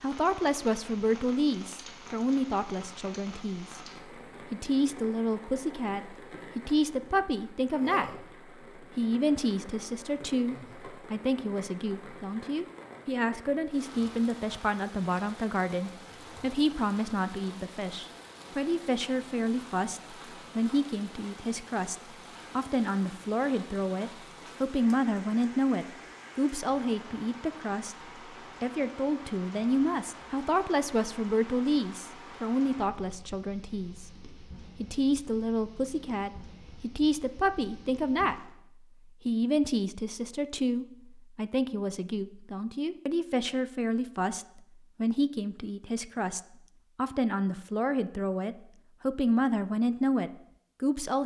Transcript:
How thoughtless was Roberto Liz, for only thoughtless children tease. He teased the little pussycat, he teased the puppy, think of that. He even teased his sister too. I think he was a goop, don't you? He asked her that he's deep in the fish pond at the bottom of the garden, if he promised not to eat the fish. Freddy Fisher fairly fussed when he came to eat his crust. Often on the floor he'd throw it, hoping mother wouldn't know it. Goops all hate to eat the crust. If you're told to, then you must. How thoughtless was Roberto Liz, for only thoughtless children tease. He teased the little pussycat, he teased the puppy, think of that. He even teased his sister too. I think he was a goop, don't you? Freddy Fisher fairly fussed when he came to eat his crust. Often on the floor he'd throw it, hoping mother wouldn't know it. Goops all